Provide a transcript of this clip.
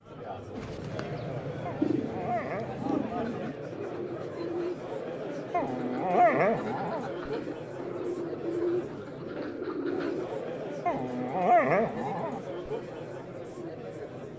(no speech)